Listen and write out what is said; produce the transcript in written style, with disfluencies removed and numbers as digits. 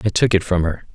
I took it from her.